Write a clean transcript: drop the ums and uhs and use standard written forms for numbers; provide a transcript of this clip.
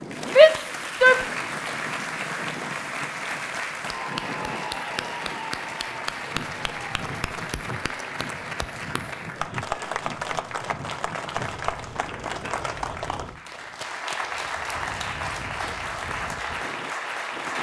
(no speech)